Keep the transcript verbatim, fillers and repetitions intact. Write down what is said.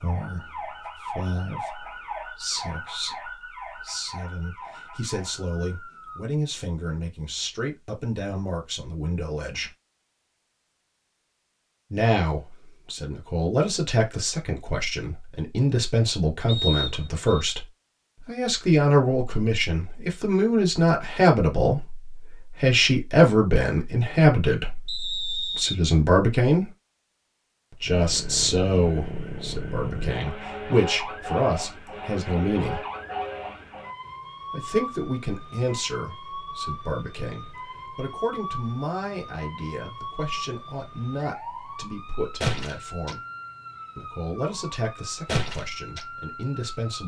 four, five, six, seven, he said slowly, wetting his finger and making straight up and down marks on the window ledge. Now, said Nicole, let us attack the second question, an indispensable complement of the first. I ask the Honorable Commission, if the moon is not habitable, has she ever been inhabited? Citizen Barbicane? Just so, said Barbicane, which, for us, has no meaning. I think that we can answer, said Barbicane, but according to my idea, the question ought not to be put in that form. Nicole, let us attack the second question, an indispensable